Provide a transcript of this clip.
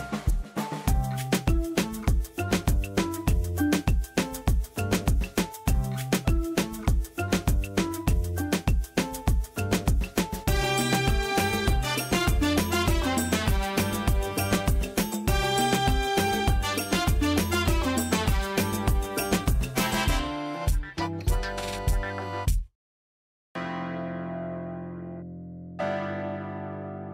(no speech)